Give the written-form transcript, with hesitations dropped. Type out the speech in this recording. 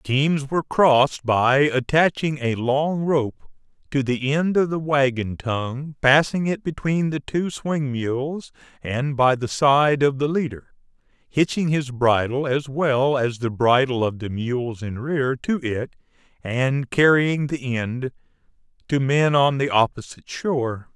Teams were crossed by attaching a long rope to the end of the wagon tongue, passing it between the two swing mules and by the side of the leader, hitching his bridle as well as the bridle of the mules in rear to it, and carrying the end to men on the opposite shore.